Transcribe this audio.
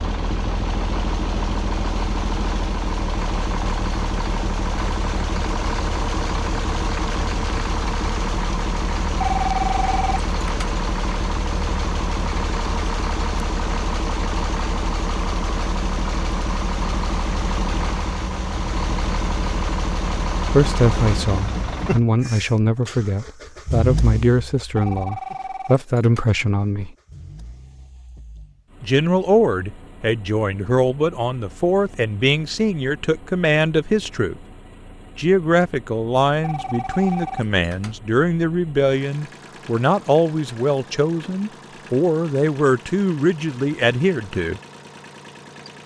First death I saw, and one I shall never forget, that of my dear sister-in-law, left that impression on me. General Ord had joined Hurlbut on the 4th, and being senior took command of his troop. Geographical lines between the commands during the rebellion were not always well chosen, or they were too rigidly adhered to.